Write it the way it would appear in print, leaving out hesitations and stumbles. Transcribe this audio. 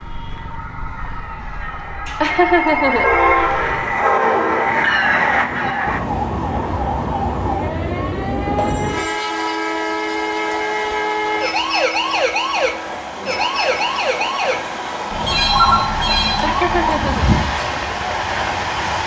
(no speech)